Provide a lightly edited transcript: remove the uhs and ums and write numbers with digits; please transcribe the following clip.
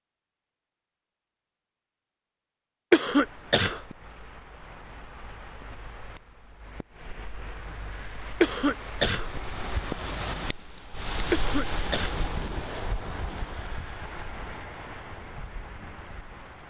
(no speech)